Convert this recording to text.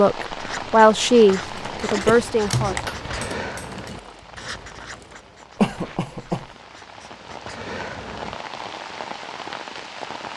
look, while she, with a bursting heart,